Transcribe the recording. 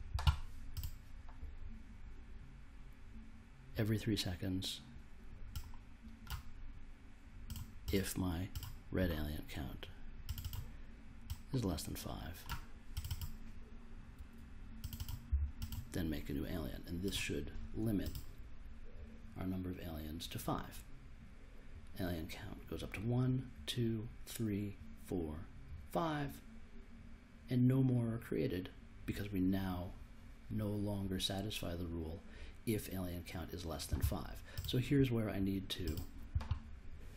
every 3 seconds if my red alien count is less than 5. Then make a new alien, and this should limit our number of aliens to 5. Alien count goes up to 1, 2, 3, 4, 5, and no more are created because we now no longer satisfy the rule if alien count is less than 5. So here's where I need to